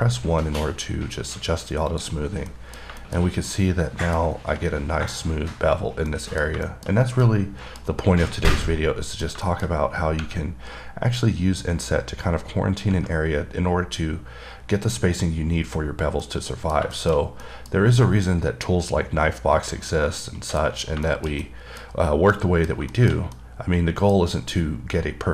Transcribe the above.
press 1 in order to just adjust the auto smoothing. And we can see that now I get a nice smooth bevel in this area. And that's really the point of today's video, is to just talk about how you can actually use Inset to kind of quarantine an area in order to get the spacing you need for your bevels to survive. So there is a reason that tools like Knifebox exist and such, and that we work the way that we do. I mean, the goal isn't to get a perfect